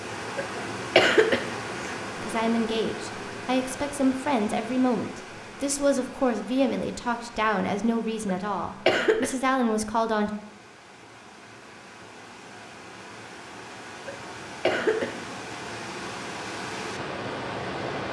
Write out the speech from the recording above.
Because I am engaged. I expect some friends every moment. This was, of course, vehemently talked down as no reason at all. Mrs. Allen was called on